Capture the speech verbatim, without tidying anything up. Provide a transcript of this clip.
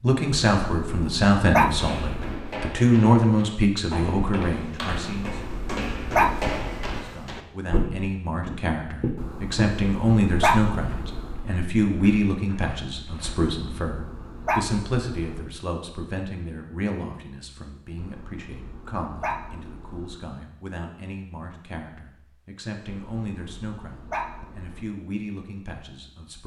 Looking southward from the south end of Salt Lake, the two northernmost peaks of the Oquirrh Range are seen without any marked character, excepting only their snow crowns and a few weedy-looking patches of spruce and fir. The simplicity of their slopes preventing their real loftiness from being appreciated calmly into the cool sky without any marked character, excepting only their snow crowns and a few weedy-looking patches of spruce.